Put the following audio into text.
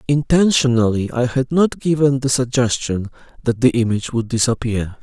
Intentionally, I had not given the suggestion that the image would disappear.